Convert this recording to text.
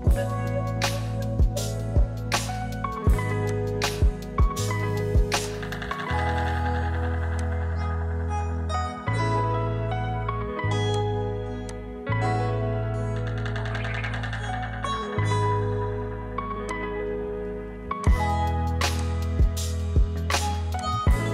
(no speech)